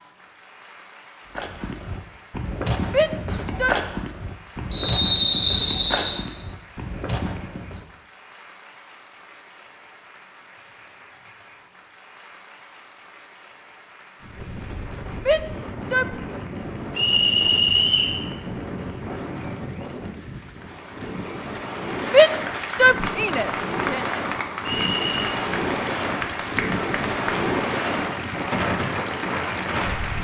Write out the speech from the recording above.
(no speech)